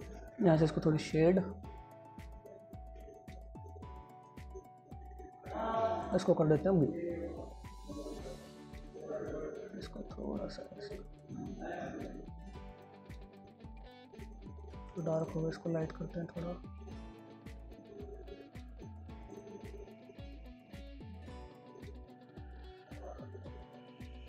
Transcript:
यहाँ से इसको थोड़ी शेड, इसको कर देते हैं ब्लू, इसको थोड़ा सा तो डार्क होगा, इसको लाइट करते हैं थोड़ा।